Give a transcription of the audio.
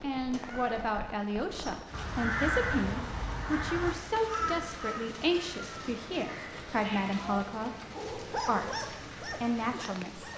And what about Alyosha and his opinion, which you were so desperately anxious to hear? Cried Madame Polakoff. Art and naturalness,